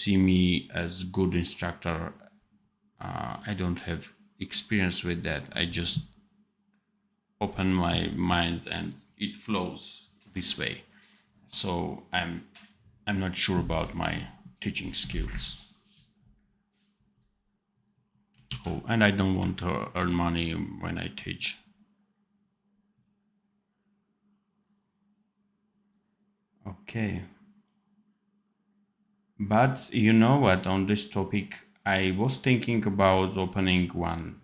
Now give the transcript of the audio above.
see me as good instructor. I don't have experience with that. I just open my mind and it flows this way. So I'm not sure about my teaching skills. So, and I don't want to earn money when I teach. Okay. But you know what, on this topic, I was thinking about opening one